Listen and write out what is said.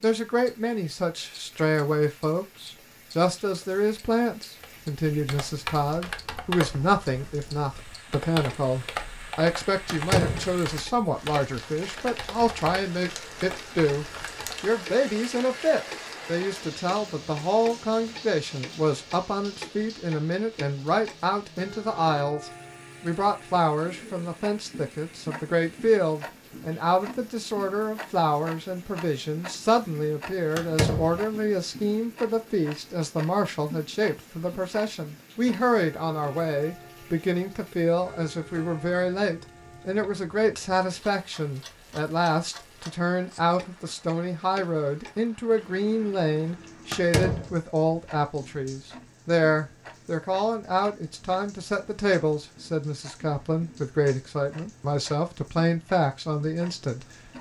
There's a great many such stray-away folks, just as there is plants, continued Mrs. Todd, who was nothing if not botanical. I expect you might have chose a somewhat larger fish, but I'll try and make it do. Your baby's in a fit. They used to tell that the whole congregation was up on its feet in a minute and right out into the aisles. We brought flowers from the fence thickets of the great field, and out of the disorder of flowers and provisions suddenly appeared as orderly a scheme for the feast as the marshal had shaped for the procession. We hurried on our way, beginning to feel as if we were very late, and it was a great satisfaction at last to turn out of the stony high road into a green lane shaded with old apple trees. They're calling out it's time to set the tables, said Mrs. Kaplan with great excitement. Myself to plain facts on the instant.